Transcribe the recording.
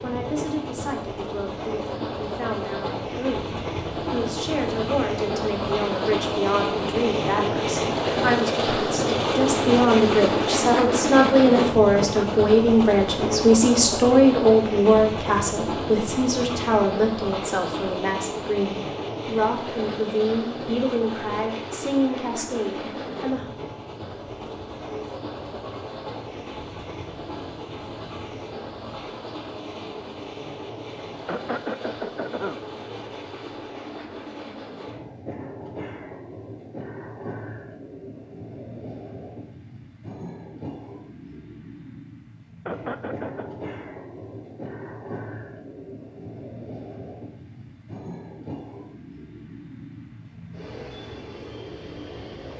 When I visited the site of the globe theatre, we found there a room whose shares are warranted to make the owner rich beyond the dream of avarice. I was granted a seat just beyond the bridge, settled snugly in a forest of waving branches. We see storied old Warwick Castle, with Caesar's Tower lifting itself from a massive green. Rock and ravine, beetling crag, singing cascade, and the